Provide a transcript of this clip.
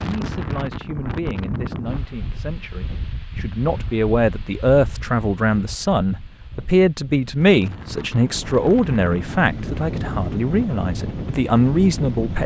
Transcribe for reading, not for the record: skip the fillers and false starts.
Any civilized human being in this 19th century should not be aware that the Earth travelled round the Sun appeared to be to me such an extraordinary fact that I could hardly realize it. With the unreasonable